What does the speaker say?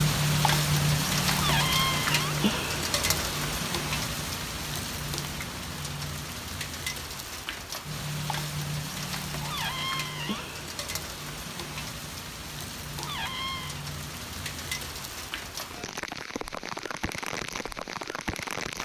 (no speech)